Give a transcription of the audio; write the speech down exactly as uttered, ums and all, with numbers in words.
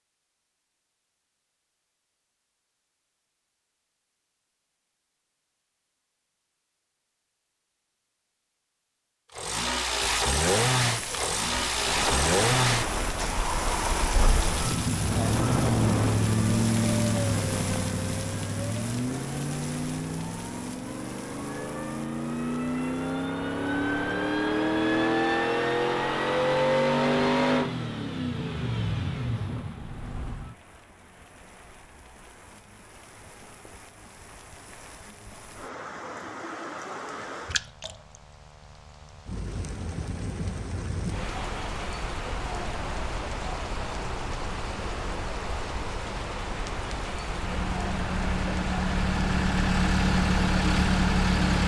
(no speech)